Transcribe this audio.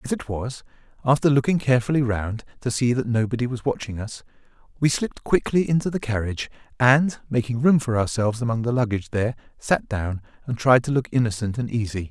If it was, after looking carefully round to see that nobody was watching us, we slipped quickly into the carriage and, making room for ourselves among the luggage there, sat down and tried to look innocent and easy.